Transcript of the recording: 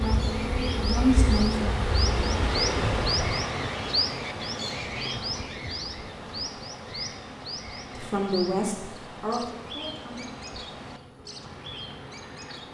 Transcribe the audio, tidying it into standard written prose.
From the west,